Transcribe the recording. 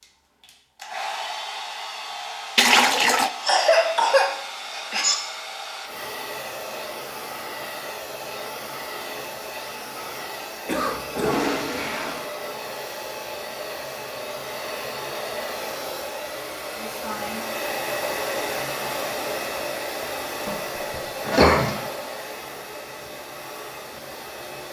(no speech)